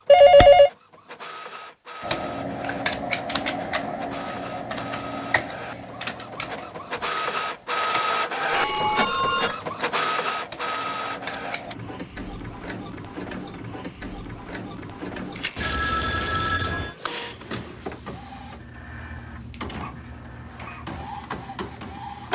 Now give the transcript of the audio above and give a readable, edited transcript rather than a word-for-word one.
(no speech)